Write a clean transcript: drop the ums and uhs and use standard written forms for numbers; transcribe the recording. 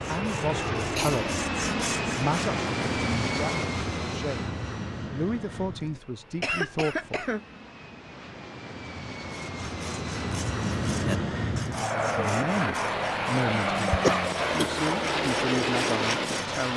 and phosphorus colour. Matter, black, shade. Louis XIV was deeply thoughtful. For a moment,